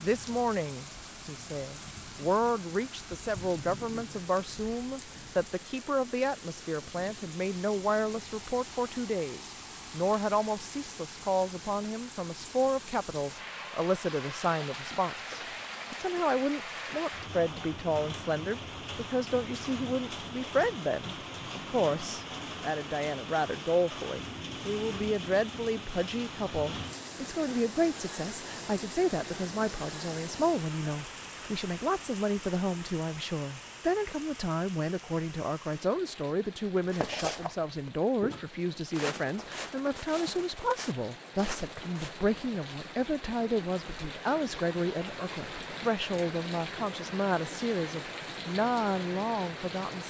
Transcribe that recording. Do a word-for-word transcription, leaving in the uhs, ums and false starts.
This morning, he said, word reached the several governments of Barsoom that the keeper of the atmosphere plant had made no wireless report for two days, nor had almost ceaseless calls upon him from a score of capitals elicited a sign of response. But somehow I wouldn't want Fred to be tall and slender, because don't you see he wouldn't be Fred then? Of course," added Diana rather dolefully, "we will be a dreadfully pudgy couple." "It's going to be a great success. I can say that because my part is only a small one, you know. We shall make lots of money for the home, too, I'm sure. Then had come the time when, according to Arkwright's own story, the two women had shut themselves indoors, refused to see their friends, and left town as soon as possible. Thus had come the breaking of whatever tie there was between Alice Greggory and Arkwright. Threshold of my conscious mind a series of nigh long forgotten